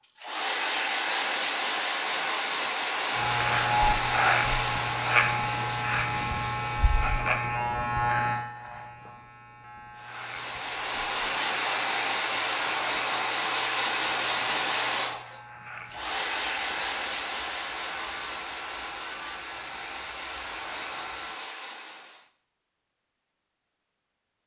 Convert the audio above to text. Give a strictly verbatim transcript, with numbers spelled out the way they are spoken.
(no speech)